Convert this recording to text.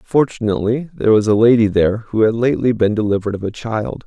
Fortunately, there was a lady there who had lately been delivered of a child.